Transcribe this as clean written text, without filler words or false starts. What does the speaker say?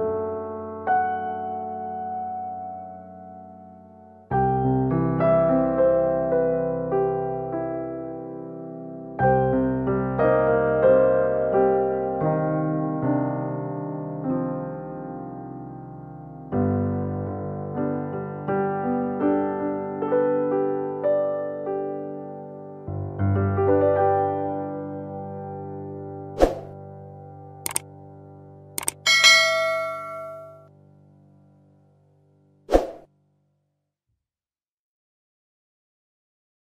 (no speech)